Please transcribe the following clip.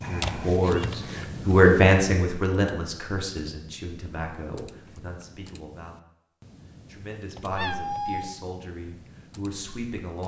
hordes who were advancing with relentless curses and chewing tobacco with unspeakable valor. Tremendous bodies of fierce soldiery who were sweeping along